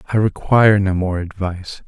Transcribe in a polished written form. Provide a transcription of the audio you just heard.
I require no more advice.